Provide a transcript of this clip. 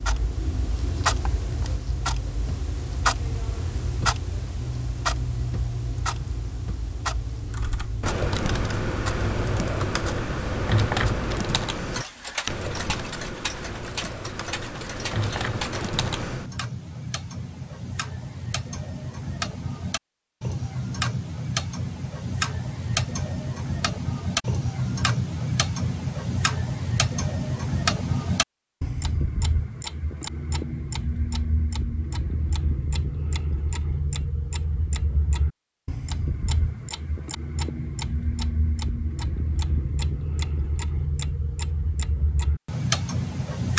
(no speech)